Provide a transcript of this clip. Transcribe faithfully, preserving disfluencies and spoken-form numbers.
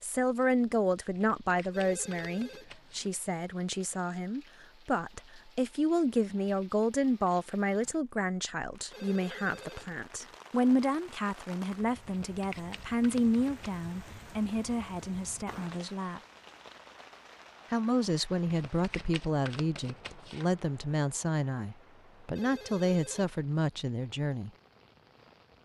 "Silver and gold would not buy the rosemary," she said when she saw him, "but if you will give me your golden ball for my little grandchild, you may have the plant." When Madame Catherine had left them together, Pansy kneeled down and hid her head in her stepmother's lap. How Moses, when he had brought the people out of Egypt, led them to Mount Sinai, but not till they had suffered much in their journey.